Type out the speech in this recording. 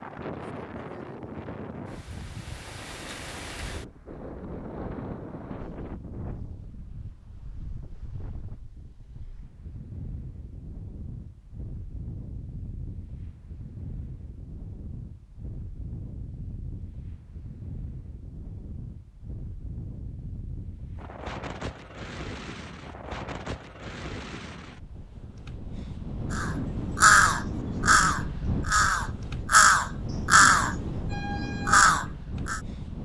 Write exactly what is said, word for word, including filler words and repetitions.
(no speech)